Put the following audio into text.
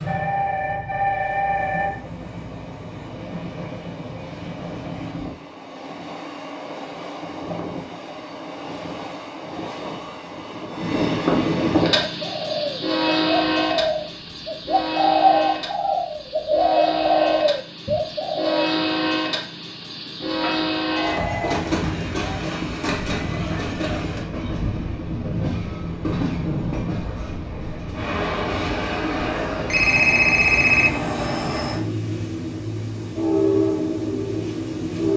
(no speech)